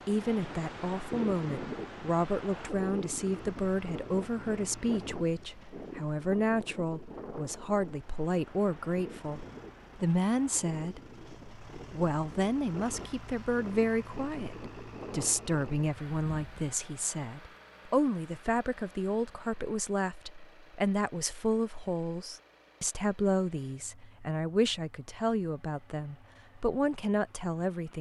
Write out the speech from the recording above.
Even at that awful moment, Robert looked round to see if the bird had overheard a speech which, however natural, was hardly polite or grateful. The man said, "Well, then they must keep their bird very quiet. Disturbing everyone like this," he said. Only the fabric of the old carpet was left, and that was full of holes. It's tableaux these, and I wish I could tell you about them, but one cannot tell everything